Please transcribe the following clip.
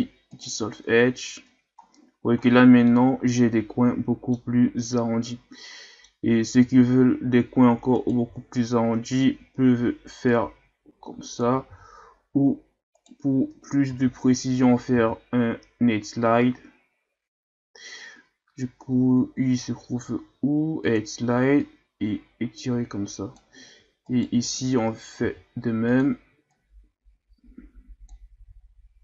solfège. Vous voyez que là maintenant j'ai des coins beaucoup plus arrondis. Et ceux qui veulent des coins encore beaucoup plus arrondis peuvent faire comme ça. Ou pour plus de précision faire un net slide. Du coup il se trouve où head slide et étirer comme ça. Et ici on fait de même.